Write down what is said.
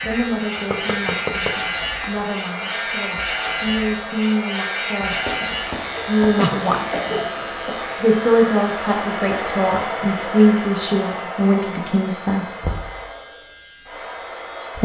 The silly dog cut the great toe and squeezed with his shield and went to the king's son.